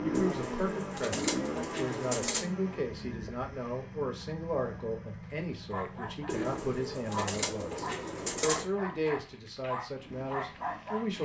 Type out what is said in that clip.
He proves a perfect present. There is not a single case he does not know, or a single article of any sort which he cannot put his hand on at once. Though it's early days to decide such matters, and we shall